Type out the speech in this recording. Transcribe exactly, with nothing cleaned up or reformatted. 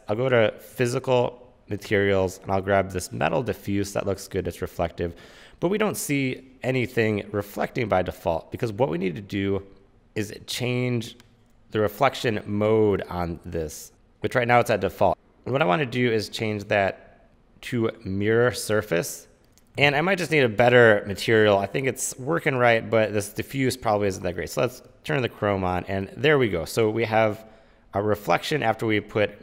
I'll go to physical materials and I'll grab this metal diffuse. That looks good, it's reflective, but we don't see anything reflecting by default, because what we need to do is change the reflection mode on this, which right now it's at default. And what I want to do is change that to mirror surface. And I might just need a better material. I think it's working right, but this diffuse probably isn't that great. So let's turn the chrome on, and there we go. So we have a reflection after we put